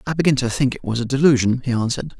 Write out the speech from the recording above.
I begin to think it was a delusion, he answered.